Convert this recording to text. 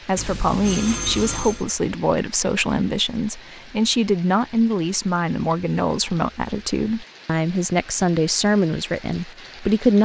As for Pauline, she was hopelessly devoid of social ambitions, and she did not in the least mind Morgan Knowles' remote attitude. His next Sunday's sermon was written, but he could not